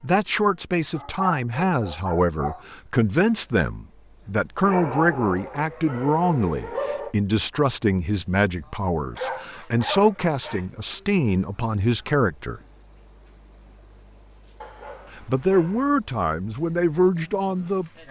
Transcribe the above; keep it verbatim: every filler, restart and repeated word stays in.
That short space of time has, however, convinced them that Colonel Gregory acted wrongly in distrusting his magic powers, and so casting a stain upon his character. But there were times when they verged on the